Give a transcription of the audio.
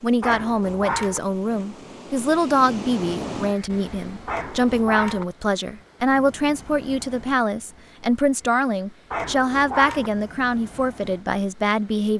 When he got home and went to his own room, his little dog Bibi ran to meet him, jumping round him with pleasure. "And I will transport you to the palace, and Prince Darling shall have back again the crown he forfeited by his bad behavior."